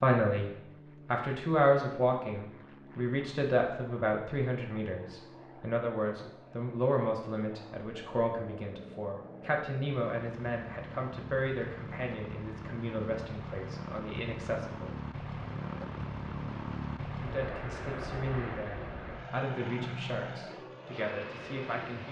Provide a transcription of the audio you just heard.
Finally, after 2 hours of walking, we reached a depth of about 300 meters. In other words, the lowermost limit at which coral can begin to form. Captain Nemo and his men had come to bury their companion in this communal resting place on the inaccessible. The dead can sleep serenely there, out of the reach of sharks, together to see if I can hear